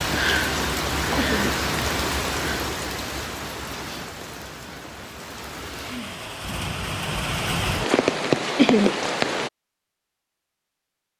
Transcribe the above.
(no speech)